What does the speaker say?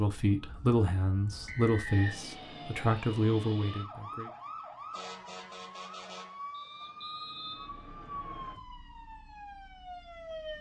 Little feet, little hands, little face, attractively overweighted by great...